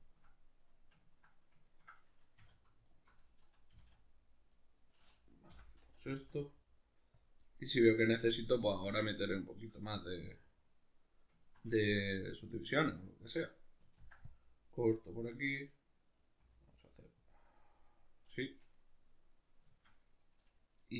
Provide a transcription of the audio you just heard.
Esto, y si veo que necesito, pues ahora meteré un poquito más de subdivisiones o lo que sea. Corto por aquí, vamos a hacer así